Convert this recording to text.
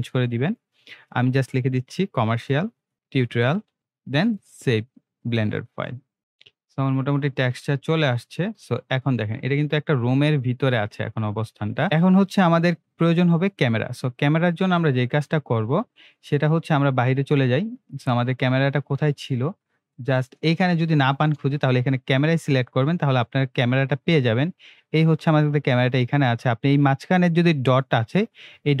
করে দিবেন। আমি জাস্ট লিখে দিচ্ছি কমার্শিয়াল টিউটোরিয়াল দেন সেভ ব্লেন্ডার ফাইল। সো আমার মোটামুটি টেক্সচার চলে আসছে। সো এখন দেখেন এটা কিন্তু একটা রুমের ভিতরে আছে এখন অবস্থানটা। এখন হচ্ছে আমাদের প্রয়োজন হবে ক্যামেরা। সো ক্যামেরার জন্য আমরা যে কাজটা করব সেটা হচ্ছে আমরা বাইরে চলে যাই। সো আমাদের ক্যামেরাটা কোথায় ছিল, জাস্ট এইখানে যদি না পান খুঁজে তাহলে এখানে ক্যামেরায় সিলেক্ট করবেন, তাহলে আপনার ক্যামেরাটা পেয়ে যাবেন। এই হচ্ছে আমাদের ক্যামেরাটা এখানে আছে। আপনি এই মাঝখানের যদি ডট আছে এই